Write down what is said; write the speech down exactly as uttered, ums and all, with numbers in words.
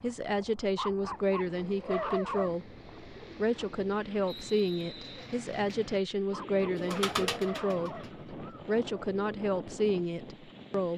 His agitation was greater than he could control. Rachel could not help seeing it. His agitation was greater than he could control. Rachel could not help seeing it. Roll.